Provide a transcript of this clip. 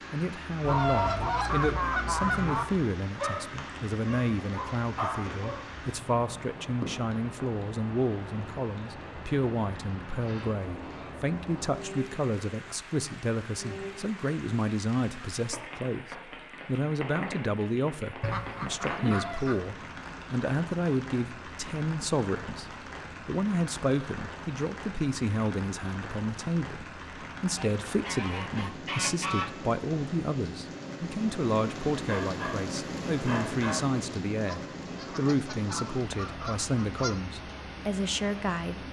And yet how unlike, in that something ethereal in its aspect, as of a nave in a cloud cathedral, its far-stretching, shining floors and walls and columns, pure white and pearl grey, faintly touched with colours of exquisite delicacy. So great was my desire to possess the place, that I was about to double the offer, which struck me as poor, and add that I would give 10 sovereigns. But when I had spoken, he dropped the piece he held in his hand upon the table, and stared fixedly at me, assisted by all the others. We came to a large portico-like place, open on 3 sides to the air, the roof being supported by slender columns. As a sure guide,